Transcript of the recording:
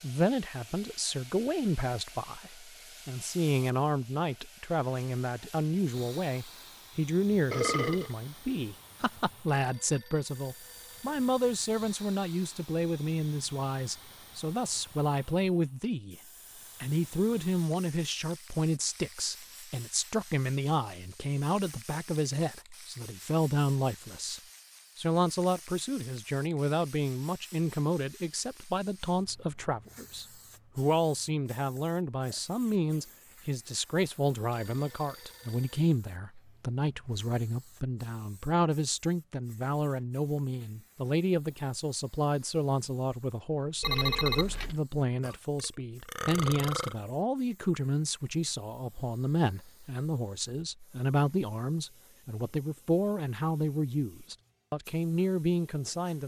Then it happened Sir Gawain passed by, and seeing an armed knight traveling in that unusual way, he drew near to see who it might be. "Ha, lad," said Percival, "my mother's servants were not used to play with me in this wise, so thus will I play with thee." And he threw at him one of his sharp-pointed sticks, and it struck him in the eye and came out at the back of his head, so that he fell down lifeless. Sir Launcelot pursued his journey without being much incommoded except by the taunts of travelers, who all seemed to have learned by some means his disgraceful drive in the cart. And when he came there, the knight was riding up and down, proud of his strength and valor and noble mien. The lady of the castle supplied Sir Launcelot with a horse, and they traversed the plain at full speed. Then he asked about all the accoutrements which he saw upon the men and the horses, and about the arms, and what they were for, and how they were used. But came near being consigned to